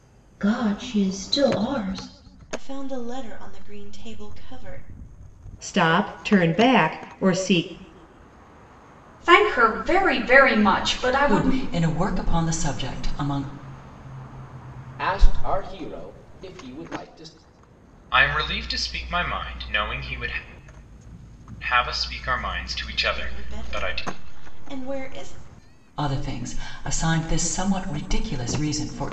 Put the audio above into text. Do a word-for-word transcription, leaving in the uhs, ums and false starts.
God, she is still ours. I found a letter on the green table cover. Stop, turn back, or seek. Thank her very, very much, but I wouldn't... In a work upon the subject, among... Asked our hero if he would like to... I am relieved to speak my mind, knowing he would ha have us speak our minds to each other, but I do. And where is... Other things, assigned this somewhat ridiculous reason for...